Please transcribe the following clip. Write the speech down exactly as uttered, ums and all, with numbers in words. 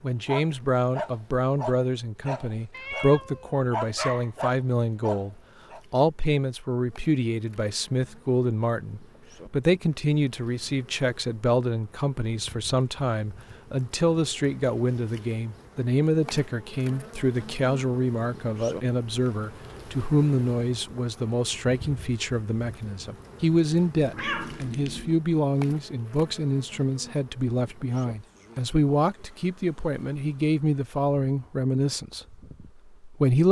when James Brown of Brown Brothers and Company broke the corner by selling five million gold. All payments were repudiated by Smith, Gould and Martin, but they continued to receive checks at Belden and Companies for some time until the street got wind of the game. The name of the ticker came through the casual remark of a, an observer to whom the noise was the most striking feature of the mechanism. He was in debt, and his few belongings in books and instruments had to be left behind. As we walked to keep the appointment, he gave me the following reminiscence. When he